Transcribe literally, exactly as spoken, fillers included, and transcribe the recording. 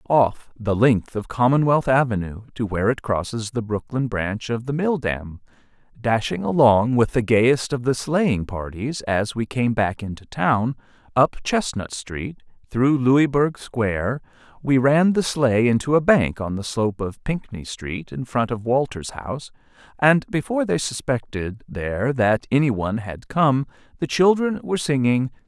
off the length of Commonwealth Avenue to where it crosses the Brooklyn branch of the Mill Dam, dashing along with the gayest of the sleighing parties as we came back into town, up Chestnut Street, through Louisburg Square. We ran the sleigh into a bank on the slope of Pinckney Street in front of Walter's house, and before they suspected there that anyone had come, the children were singing